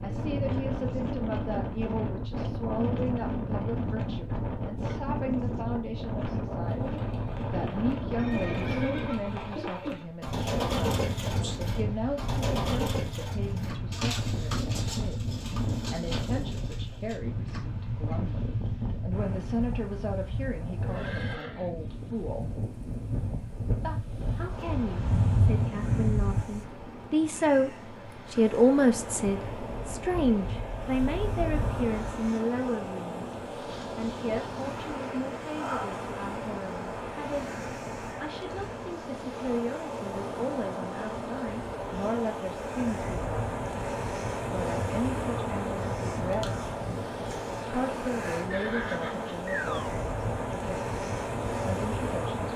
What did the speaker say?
I see that he is a victim of that evil which is swallowing up public virtue and sapping the foundation of society. That meek young lady so commended herself to him in the short time that he announced his intention to pay his respects to her next day, an intention which Harry received glumly, and when the senator was out of hearing, he called him an old fool. "But how can you," said Catherine, laughing, "be so," she had almost said, "strange." They made their appearance in the lower rooms, and here fortune was more favourable to our heroine. However, I should not think the superiority was always on our side, nor let their schemes be broken, or that any such matters would be dreaded. Further, lay the thought of general welfare, and introductions